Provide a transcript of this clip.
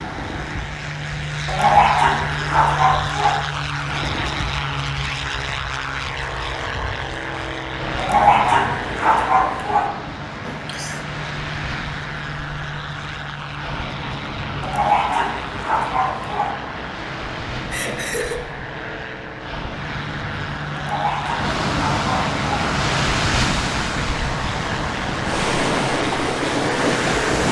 (no speech)